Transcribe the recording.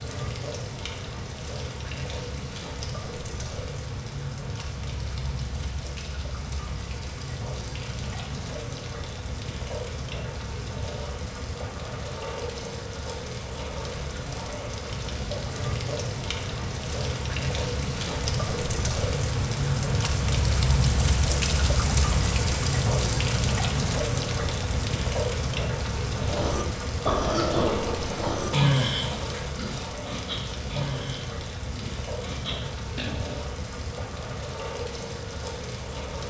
(no speech)